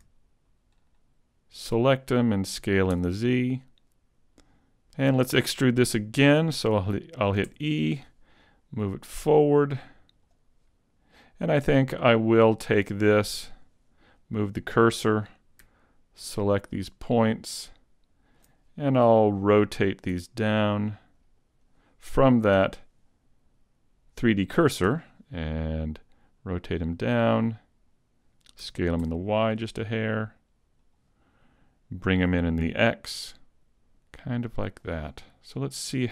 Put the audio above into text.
select them and scale in the Z. And let's extrude this again. So I'll hit E, move it forward. And I think I will take this, move the cursor, select these points, and I'll rotate these down from that 3D cursor and rotate them down, scale them in the Y just a hair, bring them in the X, kind of like that. So let's see